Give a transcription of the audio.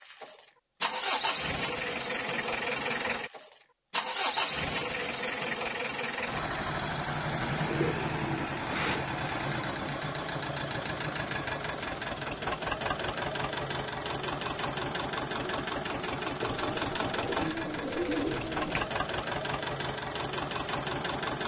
(no speech)